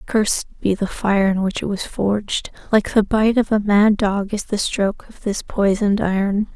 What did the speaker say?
Cursed be the fire in which it was forged. Like the bite of a mad dog is the stroke of this poisoned iron.